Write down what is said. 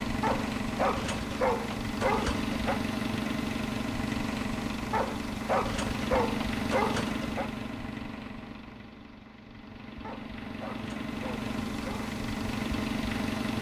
(no speech)